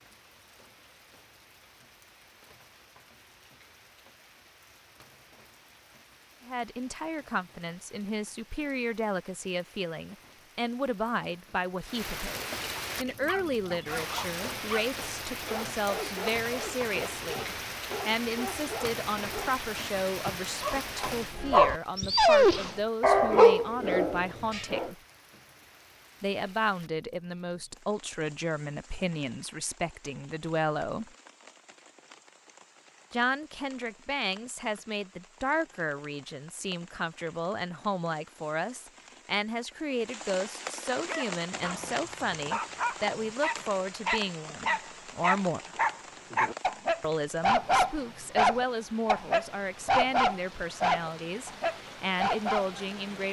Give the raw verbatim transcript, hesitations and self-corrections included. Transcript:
Had entire confidence in his superior delicacy of feeling, and would abide by what he proposed. In early literature, wraiths took themselves very seriously, and insisted on a proper show of respectful fear on the part of those whom they honored by haunting. They abounded in the most ultra-German opinions respecting the duello. John Kendrick Banks has made the darker regions seem comfortable and homelike for us, and has created ghosts so human and so funny that we look forward to being one, or more. Moralism, spooks as well as mortals are expanding their personalities and indulging in greater